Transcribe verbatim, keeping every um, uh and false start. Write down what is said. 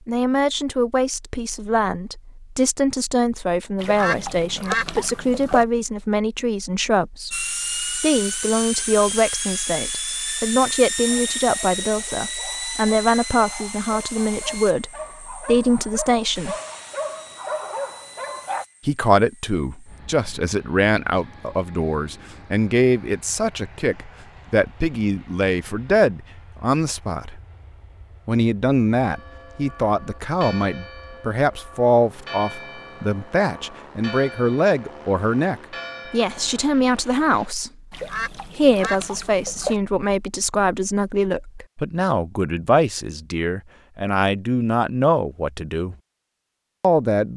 They emerge into a waste piece of land, distant a stone's throw from the railway station, but secluded by reason of many trees and shrubs. These, belonging to the old Wexton estate, had not yet been rooted up by the builder, and there ran a path through the heart of the miniature wood, leading to the station. He caught it too, just as it ran out of doors, and gave it such a kick that Piggy lay for dead on the spot. When he had done that, he thought the cow might perhaps fall off the thatch and break her leg or her neck. Yes, she turned me out of the house. Here Basil's face assumed what may be described as an ugly look. But now good advice is dear, and I do not know what to do. All that